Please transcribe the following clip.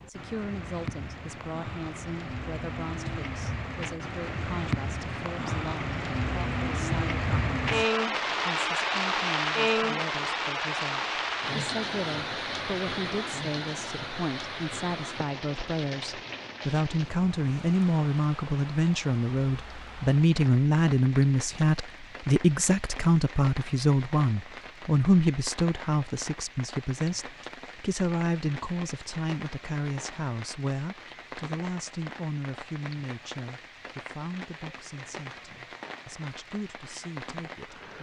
Secure and exultant, his broad, handsome, weather-bronzed face was a great contrast to Philip's long and thoughtful, silent countenance, as his clean hand was the other's cold reserve. He said little, but what he did say was to the point and satisfied both brothers. Without encountering any more remarkable adventure on the road than meeting a lad in a brimless hat, the exact counterpart of his old one, on whom he bestowed half the sixpence he possessed, Kit arrived in course of time at a carrier's house, where, to the lasting honour of human nature, he found the box in safety. As much good to see you take it